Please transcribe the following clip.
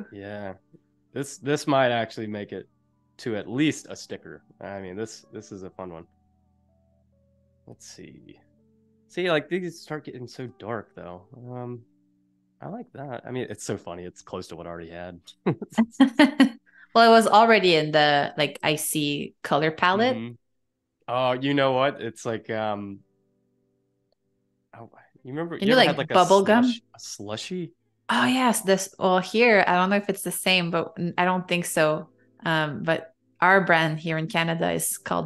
Yeah, this might actually make it to at least a sticker. I mean, this is a fun one. Let's see. See, like, these start getting so dark, though. I like that. I mean, it's so funny. It's close to what I already had. Well, it was already in the, like, icy color palette. Mm-hmm. Oh, you know what? It's like, you remember? You like, had, bubble gum? A slushy? Oh, yes. Here, I don't know if it's the same, but I don't think so. But our brand here in Canada is called